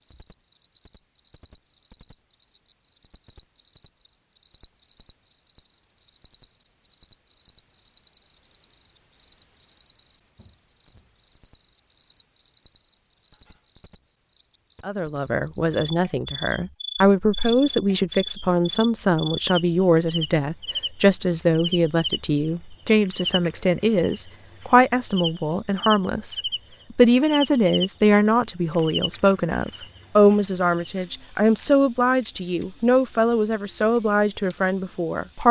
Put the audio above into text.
Other lover was as nothing to her. I would propose that we should fix upon some sum which shall be yours at his death, just as though he had left it to you. James to some extent is quite estimable and harmless, but even as it is, they are not to be wholly ill spoken of. Oh, Mrs. Armitage, I am so obliged to you. No fellow was ever so obliged to a friend before.